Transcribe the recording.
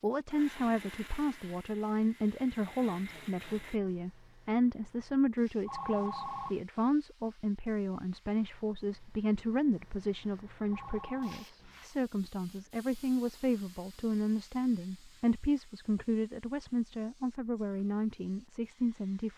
All attempts, however, to pass the waterline and enter Holland met with failure, and as the summer drew to its close, the advance of Imperial and Spanish forces began to render the position of the French precarious. Circumstances, everything was favourable to an understanding, and peace was concluded at Westminster on February 19, 1674.